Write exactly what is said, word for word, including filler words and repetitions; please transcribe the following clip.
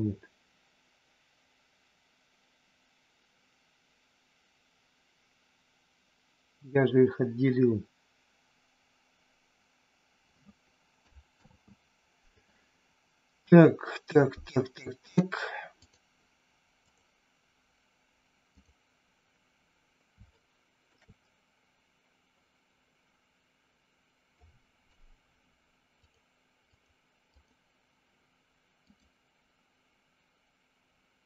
Нет. Я же их отделил. Так, так, так, так, так.